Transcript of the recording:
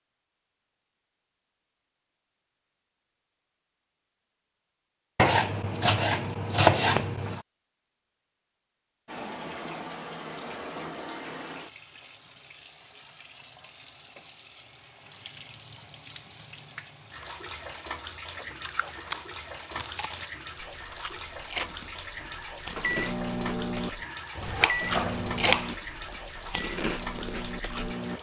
(no speech)